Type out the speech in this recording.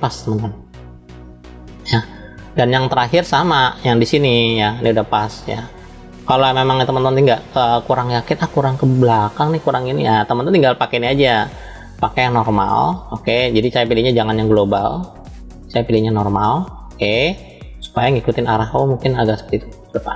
pas teman-teman ya. Dan yang terakhir sama yang di sini ya, ini udah pas ya. Kalau memang teman-teman tinggal kurang yakin, kurang ke belakang nih, kurang ini ya, teman-teman tinggal pakai ini aja, pakai yang normal. Oke, jadi saya pilihnya jangan yang global, saya pilihnya normal. Oke, supaya ngikutin arah mungkin agak seperti itu depan.